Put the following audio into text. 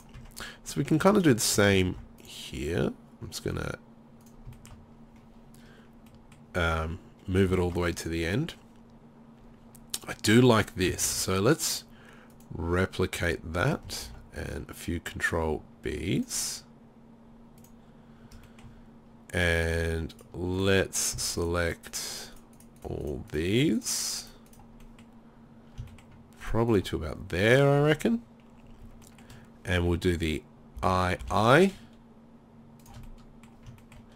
So we can kind of do the same here. I'm just going to move it all the way to the end. I do like this, so let's replicate that and a few Control B's. And let's select all these. Probably to about there, I reckon. And we'll do the I.